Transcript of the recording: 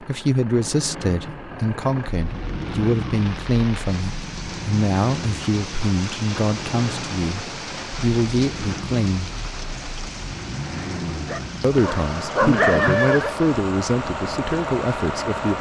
If you had resisted and conquered, you would have been clean from it. And now, if you repent and God comes to you, you will yet be clean. Other times, Hoopdropper might have further resented the satirical efforts of the